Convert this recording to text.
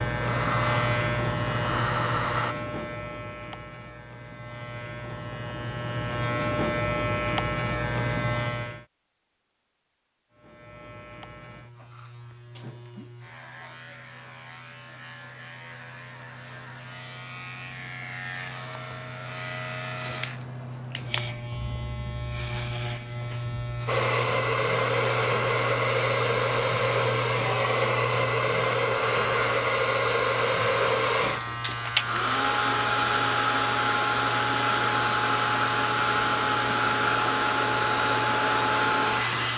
(no speech)